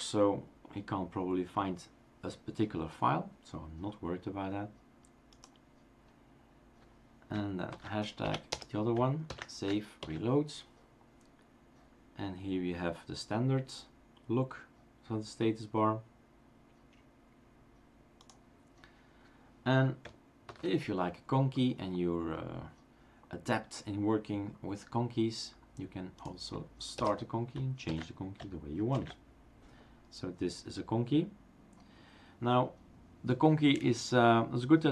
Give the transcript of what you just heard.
so he can't probably find a particular file, so I'm not worried about that. And then hashtag the other one, save reloads. And here we have the standard look for the status bar. And if you like Conky and you're adept in working with Conkeys, you can also start a Conky and change the Conky the way you want. So this is a Conky. Now the Conky is good